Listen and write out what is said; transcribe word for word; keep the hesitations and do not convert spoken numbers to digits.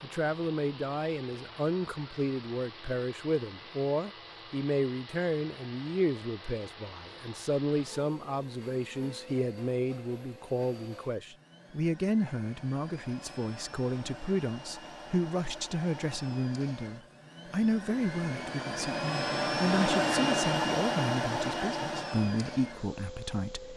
A traveler may die and his uncompleted work perish with him, or he may return and years will pass by, and suddenly some observations he had made will be called in question. We again heard Marguerite's voice calling to Prudence, who rushed to her dressing room window. I know very well it wouldn't suit me, and I should soon send the old man about his business, and with equal appetite